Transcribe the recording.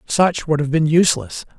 Such would have been useless,